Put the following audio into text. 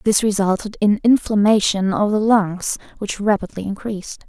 This resulted in inflammation of the lungs, which rapidly increased.